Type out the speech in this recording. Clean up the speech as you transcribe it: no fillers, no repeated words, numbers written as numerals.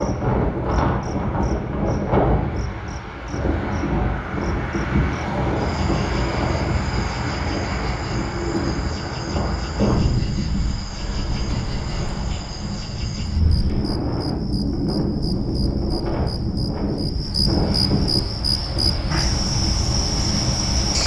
(no speech)